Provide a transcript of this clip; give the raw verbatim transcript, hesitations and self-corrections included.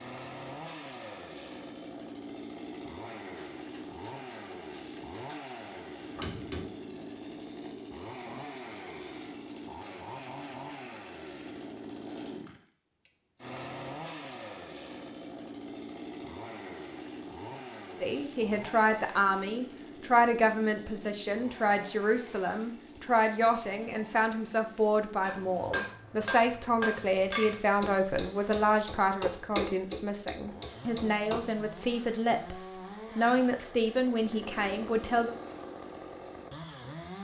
He had tried the army, tried a government position, tried Jerusalem, tried yachting, and found himself bored by them all. The safe, Tom declared, he had found open, with a large part of its contents missing. His nails and with fevered lips, knowing that Stephen, when he came, would tell